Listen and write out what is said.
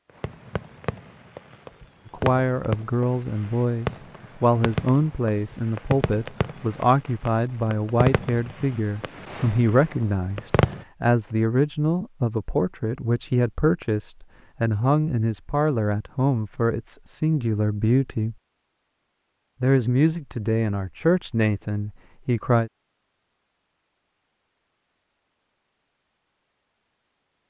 a choir of girls and boys, while his own place in the pulpit was occupied by a white-haired figure whom he recognized as the original of a portrait which he had purchased and hung in his parlor at home for its singular beauty. "There is music today in our church, Nathan," he cried.